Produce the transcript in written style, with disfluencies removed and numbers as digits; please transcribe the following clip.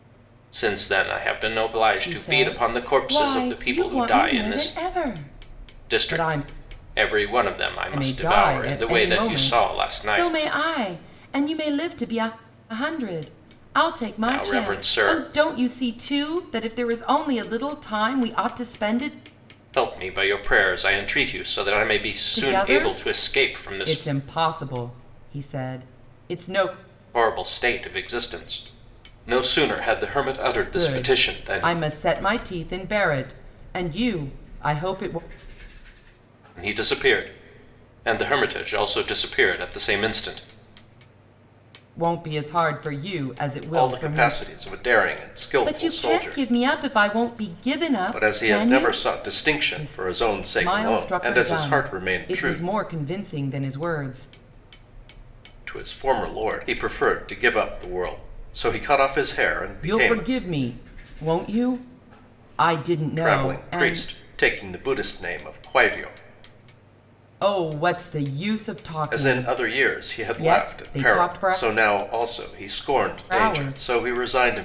Since then, I have been obliged to feed upon the corpses of the people who die in this district. Every one of them I must devour in the way that you saw last night. So may I, and you may live to be 100. I'll take my chance. Reverend Sir. Oh, don't you see, too, that if there is only a little time, we ought to spend it? Help me by your prayers, I entreat you, so that I may be soon able to escape from this... It's impossible, he said. It's no... horrible state of existence. No sooner had the hermit uttered this petition than... I must set my teeth and bear it. And you, I hope it will... And he disappeared. And the hermitage also disappeared at the same instant. Won't be as hard for you as it will all the capacities of a daring and skillful soldier. But you can't give me up if I won't be given up. But as he had never sought distinction for his own sake alone, and as his heart remained true, it was more convincing than his words. To his former lord, he preferred to give up the world. So he cut off his hair and became... You'll forgive me, won't you? I didn't know. Traveling priest, taking the Buddhist name of Kwairyō. Oh, what's the use of talking? As in other years, he had laughed at peril, so now also he scorned danger, so he resigned